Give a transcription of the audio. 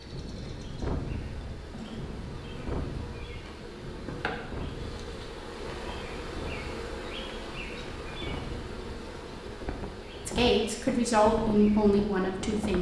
Gates could result in only one of two things.